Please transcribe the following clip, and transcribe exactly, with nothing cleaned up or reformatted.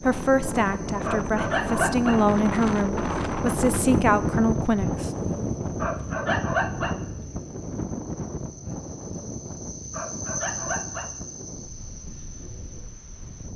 Her first act after breakfasting alone in her room was to seek out Colonel Quinnox.